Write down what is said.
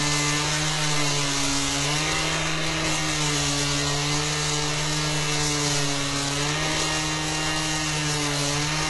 (no speech)